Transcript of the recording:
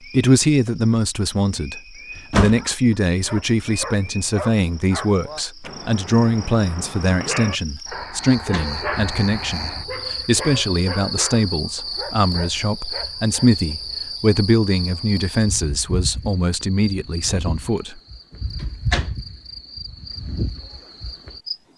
It was here that the most was wanted, and the next few days were chiefly spent in surveying these works and drawing plans for their extension, strengthening and connection, especially about the stables, armourer's shop and smithy, where the building of new defences was almost immediately set on foot.